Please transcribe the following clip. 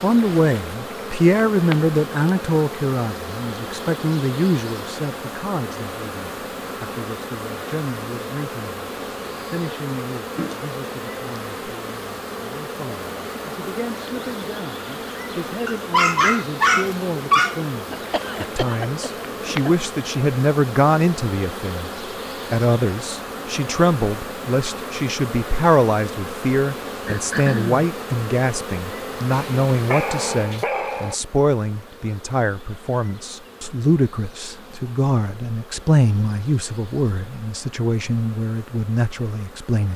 On the way, Pierre remembered that Anatole Kurágin was expecting the usual set of cards that evening, after which the Red General would greet him, finishing with his visit to the corner as he began slipping down, his head and arm raised still more with the strain. At times, she wished that she had never gone into the affair. At others, she trembled lest she should be paralyzed with fear and stand white and gasping, not knowing what to say and spoiling the entire performance. It's ludicrous to guard and explain my use of a word in a situation where it would naturally explain